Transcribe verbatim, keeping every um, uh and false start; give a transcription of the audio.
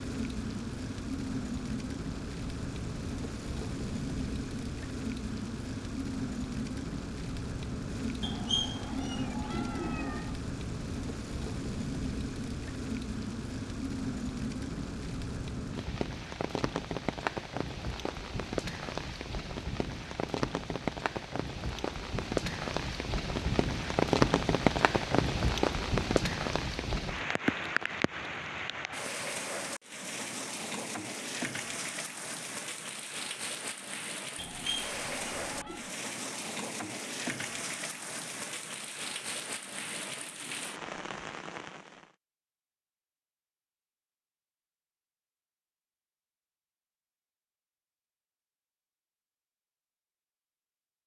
(no speech)